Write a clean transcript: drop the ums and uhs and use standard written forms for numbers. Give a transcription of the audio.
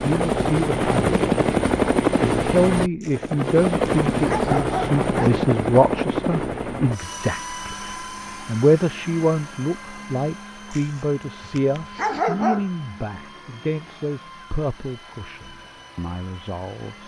please tell me if you don't think it's Mrs. Rochester. Exactly. And whether she won't look like Queen Boadicea leaning back against those purple cushions. My resolves.